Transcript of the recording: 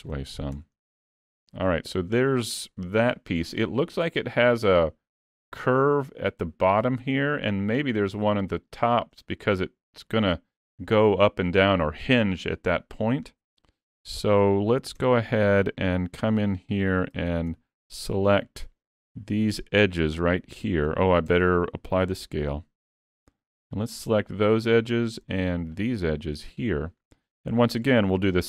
away some. All right, so there's that piece. It looks like it has a curve at the bottom here, and maybe there's one at the top because it's going to go up and down or hinge at that point. So let's go ahead and come in here and select these edges right here. Oh, I better apply the scale. And let's select those edges and these edges here. And once again, we'll do the